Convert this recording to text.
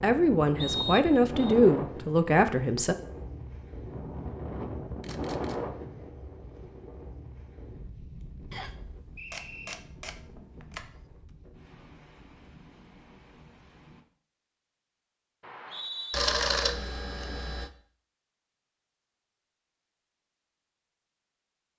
Everyone has quite enough to do to look after himself.